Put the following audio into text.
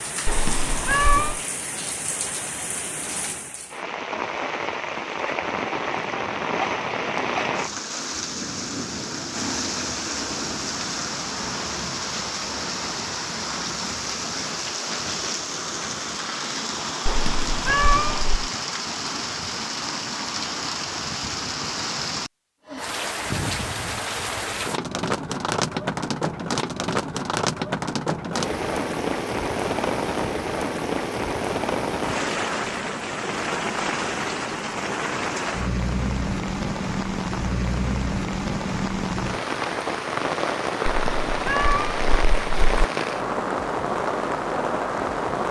(no speech)